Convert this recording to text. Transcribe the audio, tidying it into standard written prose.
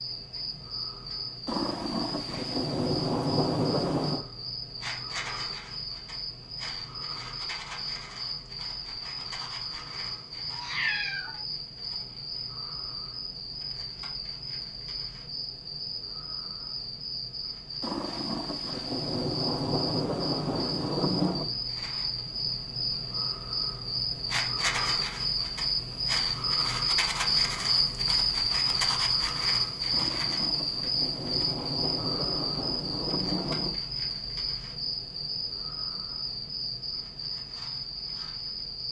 (no speech)